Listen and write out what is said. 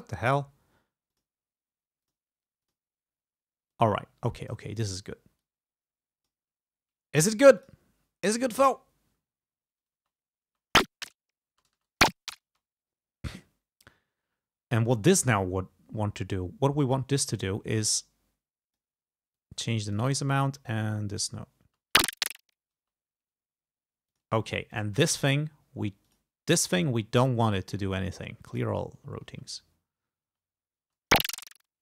What the hell? All right. Okay. This is good. Is it good? Is it good, Phil? And what this now would want to do, what we want this to do is change the noise amount and this note. Okay, and this thing we don't want it to do anything. Clear all routings.